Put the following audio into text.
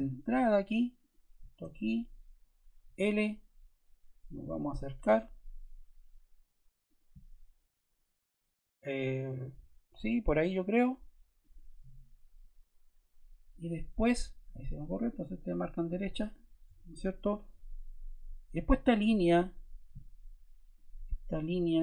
entrada aquí, esto aquí, L, nos vamos a acercar. Sí, por ahí yo creo. Y después, ahí se me ocurre, entonces te marcan derecha, ¿no es cierto? Después esta línea